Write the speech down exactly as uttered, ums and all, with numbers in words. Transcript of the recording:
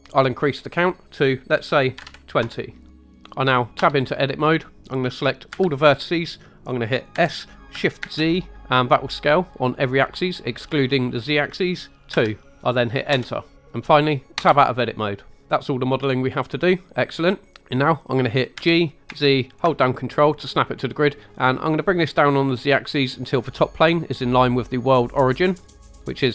I'll increase the count to, let's say, twenty. I'll now tab into edit mode. I'm going to select all the vertices. I'm going to hit S, Shift Z, and that will scale on every axis, excluding the Z axis, two. I'll then hit enter. And finally, tab out of edit mode. That's all the modelling we have to do. Excellent. And now I'm going to hit G, Z, hold down control to snap it to the grid. And I'm going to bring this down on the Z axis until the top plane is in line with the world origin, which is